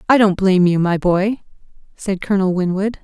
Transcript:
"I don't blame you, my boy," said Colonel Winwood.